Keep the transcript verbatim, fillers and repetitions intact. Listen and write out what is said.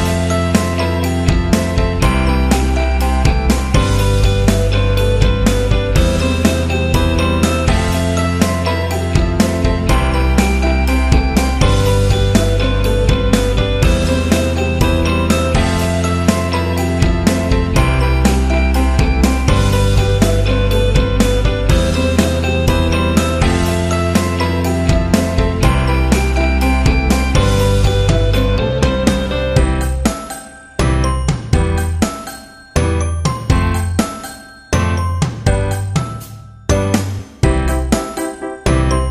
(no speech)